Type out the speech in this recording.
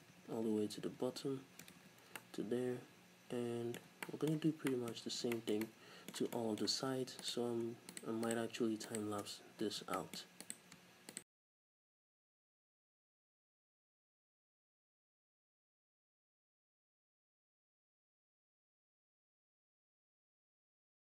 all the way to the bottom to there, and we're going to do pretty much the same thing to all the sides. So I might actually time lapse this out.